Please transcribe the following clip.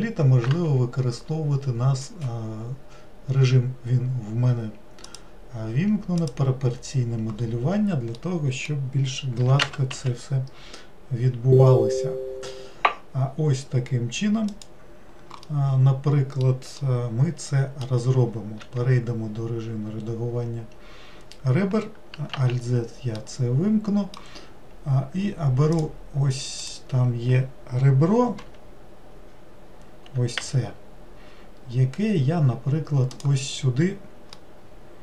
Та можливо використовувати нас режим, він в мене вімкнене, пропорційне моделювання, для того, щоб більш гладко це все відбувалося. Ось таким чином, наприклад, ми це розробимо. Перейдемо до режиму редагування ребер, Alt-Z я це вимкну, і оберу, ось там є ребро, ось це, яке я, наприклад, ось сюди